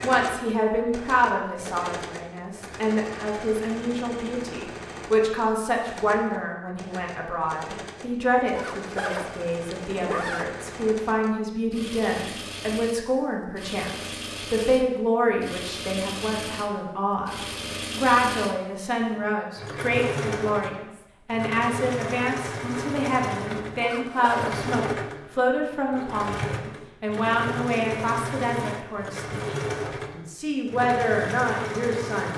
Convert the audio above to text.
Once he had been proud of his solitariness and of his unusual beauty, which caused such wonder when he went abroad. He dreaded the curious gaze of the other birds, who would find his beauty dim, and would scorn, perchance, the big glory which they had once held in awe. Gradually the sun rose, great and glorious, and as it advanced into the heaven, a thin cloud of smoke floated from the palm tree, and wound away across the desert towards the east. See whether or not your son